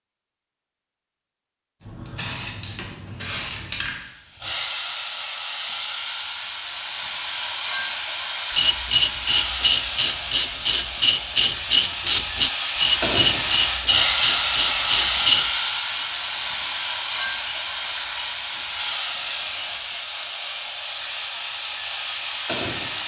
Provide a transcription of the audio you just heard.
(no speech)